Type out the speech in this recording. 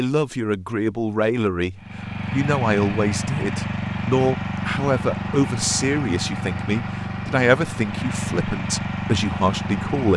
I love your agreeable raillery. You know I always did. Nor, however over-serious you think me, did I ever think you flippant, as you harshly call it.